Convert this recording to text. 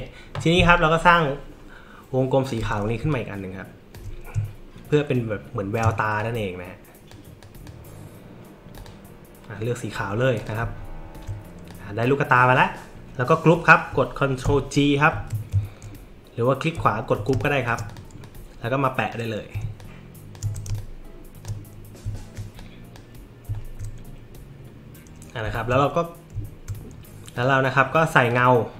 ทีนี้ครับเราก็สร้างวงกลมสีขาวนี้ขึ้นมาอีกอันหนึ่งครับเพื่อเป็นแบบเหมือนแววตานั่นเองนะเลือกสีขาวเลยนะครับได้ลูกตามาแล้วก็กรุ๊ปครับกด Ctrl G ครับหรือว่าคลิกขวากดกรุ๊ปก็ได้ครับแล้วก็มาแปะได้เลยนะครับแล้วเรานะครับก็ใส่เงา